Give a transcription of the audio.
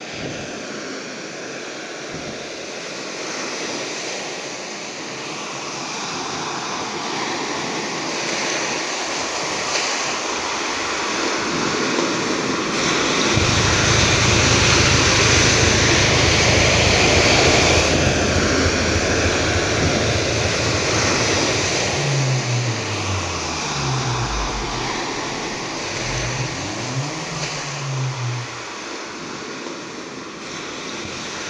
(no speech)